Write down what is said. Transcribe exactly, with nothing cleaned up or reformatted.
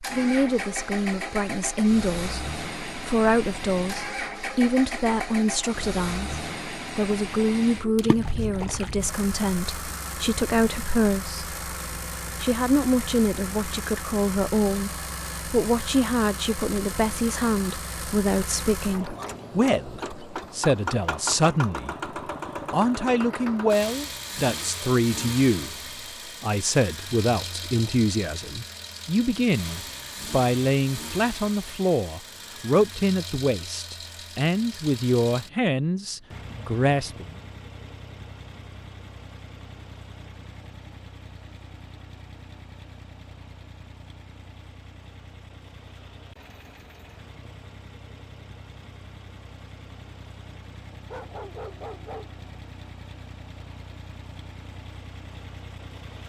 They needed this gleam of brightness indoors, for out of doors, even to their uninstructed eyes, there was a gloomy, brooding appearance of discontent. She took out her purse. She had not much in it of what she could call her own, but what she had she put into Bessie's hand without speaking. "Well," said Adela suddenly, "aren't I looking well?" "That's three to you," I said without enthusiasm. "You begin by laying flat on the floor, roped in at the waist, and with your hands grasping."